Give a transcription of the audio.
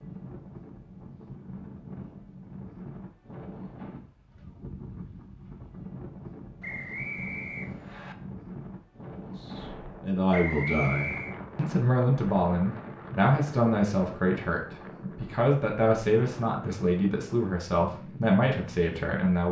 And I will die. Then said Merlin to Balin, Thou hast done thyself great hurt, because that thou savest not this lady that slew herself, that might have saved her, and thou